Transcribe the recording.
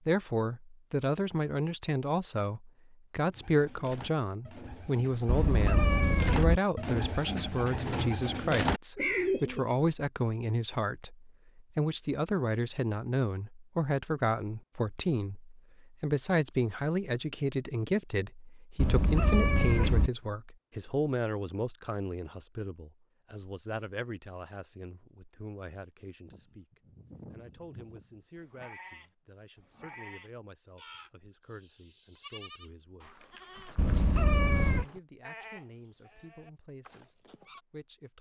Therefore, that others might understand also, God's Spirit called John, when he was an old man, to write out those precious words of Jesus Christ's, which were always echoing in his heart, and which the other writers had not known, or had forgotten. 14. And besides being highly educated and gifted, he took infinite pains with his work. His whole manner was most kindly and hospitable, as was that of every Tallahassean with whom I had occasion to speak. And I told him with sincere gratitude that I should certainly avail myself of his courtesy and stroll through his woods. To give the actual names of people and places, which, if